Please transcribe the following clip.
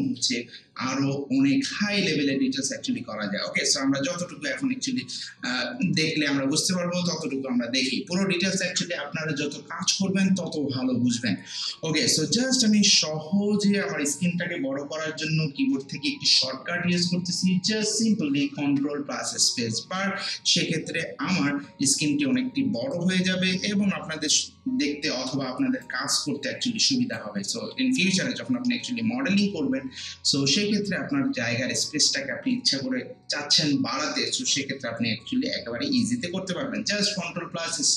হচ্ছে আরো অনেক হাই লেভেলের ডিটেইলস অ্যাকচুয়ালি করা যায়। ওকে, সো আমরা যতটুকু এখন অ্যাকচুয়ালি দেখলে আমরা বুঝতে পারবো ততটুকু আমরা দেখি। পুরো ডিটেইলস অ্যাকচুয়ালি আপনারা যত কাজ করবেন তত ভালো বুঝবেন। ওকে, সো জাস্ট আমি সহজে আমার স্ক্রিনটাকে বড় করার জন্য কিবোর্ড থেকে একটি শর্টকাট ইউজ করতেছি, জাস্ট সিম্পলি Ctrl+স্পেস বার। সেক্ষেত্রে আমার স্ক্রিনটি অনেকটি বড় হয়ে যাবে এবং আপনাদের দেখতে অথবা আপনাদের কাজ করতে অ্যাকচুয়ালি সুবিধা হবে। সো ইন ফিউচারে যখন আপনি অ্যাকচুয়ালি মডেলিং করবেন, সো সেক্ষেত্রে আপনার জায়গার স্পেসটাকে আপনি ইচ্ছা করে চাচ্ছেন বাড়াতে, সো সেক্ষেত্রে আপনি অ্যাকচুয়ালি একেবারে ইজিতে করতে পারবেন। Just Ctrl+